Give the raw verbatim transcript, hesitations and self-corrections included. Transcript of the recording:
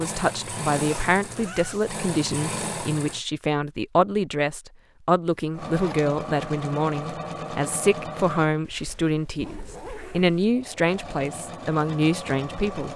was touched by the apparently desolate condition in which she found the oddly dressed, odd-looking little girl that winter morning. As sick for home, she stood in tears, in a new, strange place, among new, strange people.